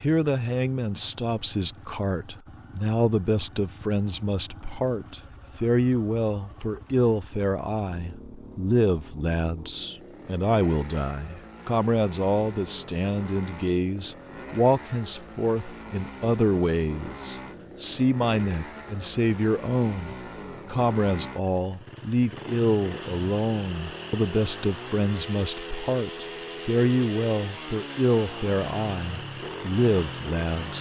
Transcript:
Here the hangman stops his cart. Now the best of friends must part. Fare you well, for ill fare I. Live, lads, and I will die. Comrades all that stand and gaze, walk henceforth in other ways. See my neck and save your own. Comrades all, leave ill alone. All the best of friends must part. Fare you well, for ill fare I. Live, lads,